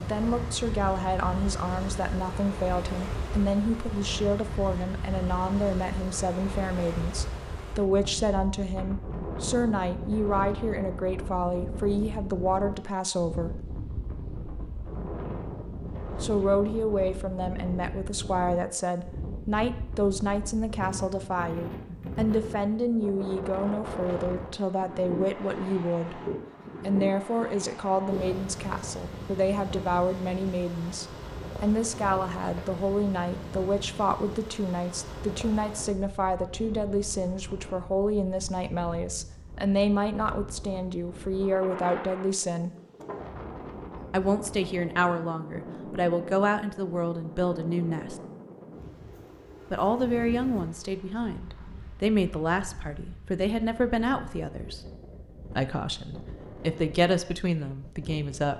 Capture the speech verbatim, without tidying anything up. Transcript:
Then looked Sir Galahad on his arms that nothing failed him, and then he put his shield afore him, and anon there met him seven fair maidens. The which said unto him, Sir knight, ye ride here in a great folly, for ye have the water to pass over. So rode he away from them, and met with a squire that said, Knight, those knights in the castle defy you, and defenden you ye go no further, till that they wit what ye would. And therefore is it called the Maidens' Castle, for they have devoured many maidens. And this Galahad, the holy knight, the which fought with the two knights, the two knights signify the two deadly sins which were holy in this knight Melias, and they might not withstand you, for ye are without deadly sin. I won't stay here an hour longer, but I will go out into the world and build a new nest. But all the very young ones stayed behind. They made the last party, for they had never been out with the others. I cautioned, if they get us between them, the game is up.